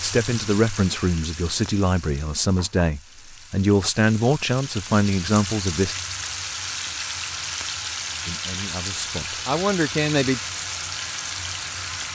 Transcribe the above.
Step into the reference rooms of your city library on a summer's day, and you'll stand more chance of finding examples of this in any other spot. I wonder, can they be